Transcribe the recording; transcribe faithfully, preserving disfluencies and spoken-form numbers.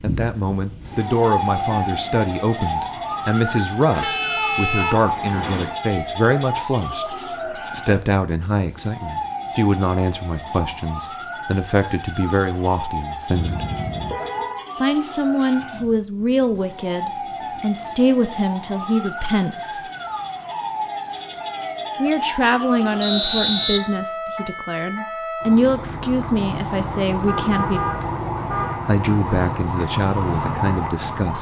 At that moment the door of my father's study opened, and Missus Rusk, with her dark, energetic face very much flushed, stepped out in high excitement. She would not answer my questions, and affected to be very lofty and offended. Find someone who is real wicked, and stay with him till he repents. We are traveling on an important business, he declared, and you'll excuse me if I say we can't be... I drew back into the shadow with a kind of disgust.